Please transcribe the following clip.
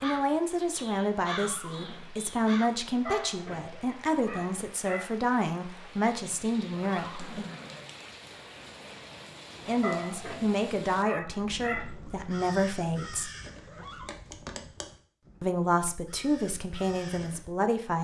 In the lands that are surrounded by the sea is found much Campeche wood and other things that serve for dyeing, much esteemed in Europe. Indians who make a dye or tincture that never fades. Having lost but two of his companions in this bloody fight,